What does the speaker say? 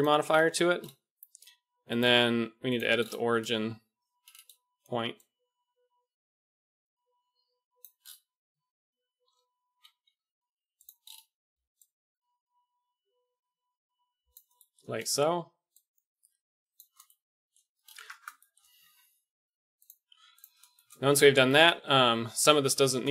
modifier to it. And then we need to edit the origin point. Like so. Once we've done that, some of this doesn't need